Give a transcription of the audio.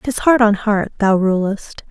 'Tis heart on heart thou rulest,